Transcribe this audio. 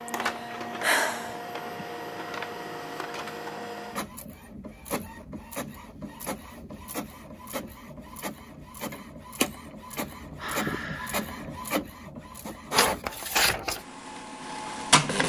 (no speech)